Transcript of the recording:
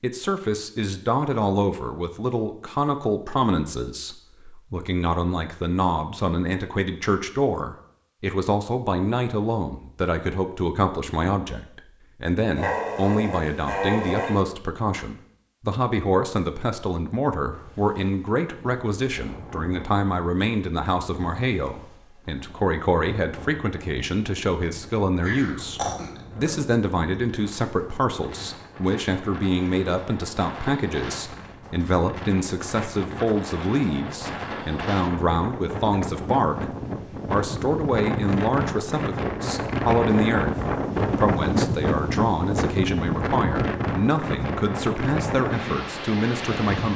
Its surface is dotted all over with little conical prominences, looking not unlike the knobs on an antiquated church door. It was also by night alone that I could hope to accomplish my object, and then only by adopting the utmost precaution. The hobby horse and the pestle and mortar were in great requisition during the time I remained in the house of Marheyo, and Kory Kory had frequent occasion to show his skill in their use. This is then divided into separate parcels, which, after being made up into stout packages, enveloped in successive folds of leaves, and bound round with thongs of bark, are stored away in large receptacles hollowed in the earth, from whence they are drawn as occasion may require. Nothing could surpass their efforts to minister to my comfort.